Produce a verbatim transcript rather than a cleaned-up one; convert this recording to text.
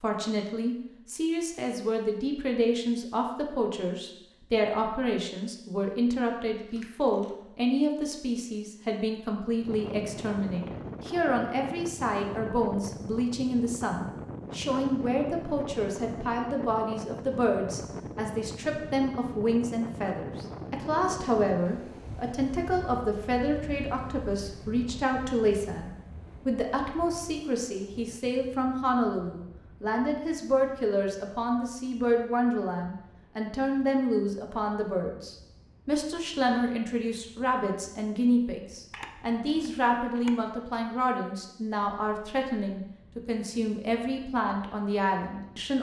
Fortunately, Sirius as were the depredations of the poachers, their operations were interrupted before any of the species had been completely exterminated. Here on every side are bones bleaching in the sun, showing where the poachers had piled the bodies of the birds as they stripped them of wings and feathers. At last, however, a tentacle of the feather trade octopus reached out to Laysan. With the utmost secrecy, he sailed from Honolulu, landed his bird killers upon the seabird wonderland, and turned them loose upon the birds. Mister Schlemmer introduced rabbits and guinea pigs, and these rapidly multiplying rodents now are threatening to consume every plant on the island.